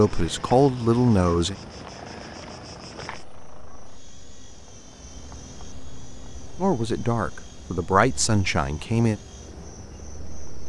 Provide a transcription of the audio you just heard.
put his cold little nose. Nor was it dark, for the bright sunshine came in.